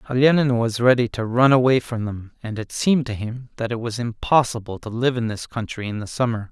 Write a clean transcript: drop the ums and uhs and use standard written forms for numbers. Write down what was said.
Olenin was ready to run away from them, and it seemed to him that it was impossible to live in this country in the summer.